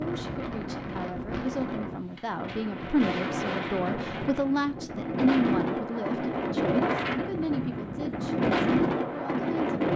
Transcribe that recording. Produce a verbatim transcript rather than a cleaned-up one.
Before she could reach it, however, it was opened from without, being a primitive sort of door, with a latch that any one could lift, choose, a good many people did choose, and there were all kinds of